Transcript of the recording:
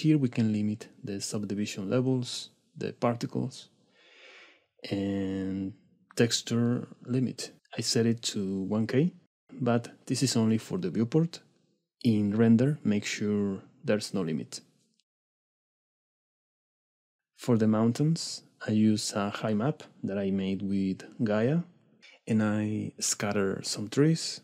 Here we can limit the subdivision levels, the particles, and texture limit. I set it to 1K, but this is only for the viewport. In render, make sure there's no limit. For the mountains, I use a high map that I made with Gaia, and I scatter some trees